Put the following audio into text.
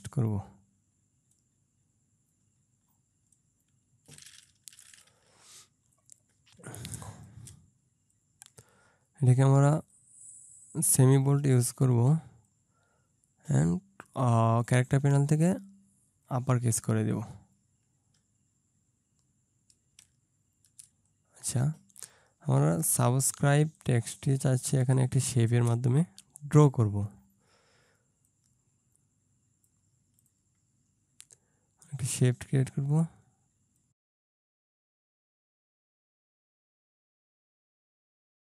करबो। এটাকে আমরা সেমি বোল্ড ইউজ করব এন্ড ক্যারেক্টার প্যানেল থেকে আপার কেস করে দেব। আচ্ছা, আমরা সাবস্ক্রাইব টেক্সটটি চাচ্ছি এখানে একটি শেপের মাধ্যমে ড্র করব। একটি শেপ ক্রিয়েট করব।